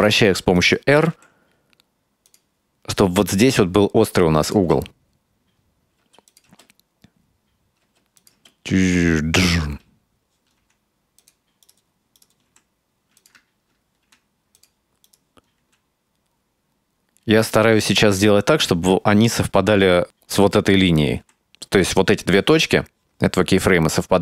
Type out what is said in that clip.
вращаю их с помощью R, чтобы вот здесь вот был острый у нас угол. Я стараюсь сейчас сделать так, чтобы они совпадали с вот этой линией. То есть вот эти две точки этого кейфрейма совпадают.